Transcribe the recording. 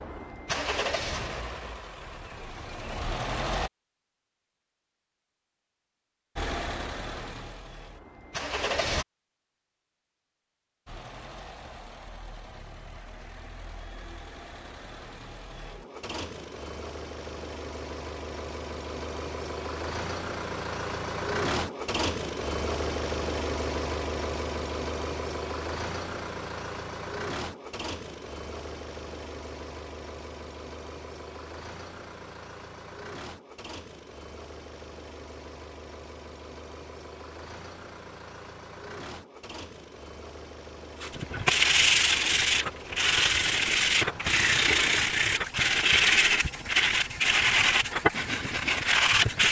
(no speech)